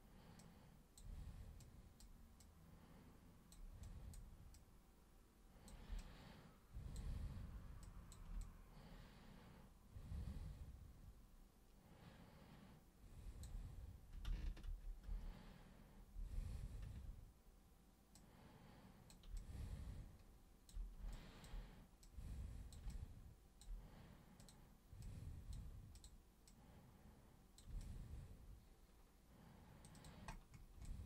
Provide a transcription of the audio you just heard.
(no speech)